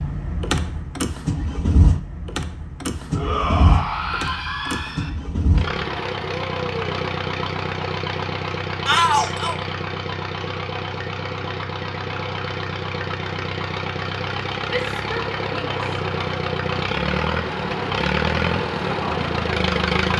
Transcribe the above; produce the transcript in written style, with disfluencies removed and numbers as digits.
(no speech)